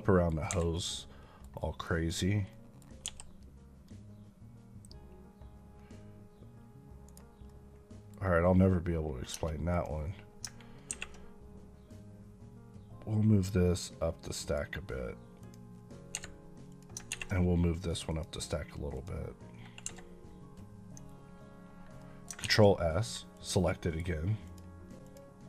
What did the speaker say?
around the hose all crazy. Alright, I'll never be able to explain that one. We'll move this up the stack a bit. And we'll move this one up the stack a little bit. Control S, select it again.